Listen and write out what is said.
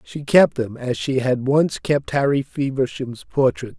She kept them as she had once kept Harry Feversham's portrait.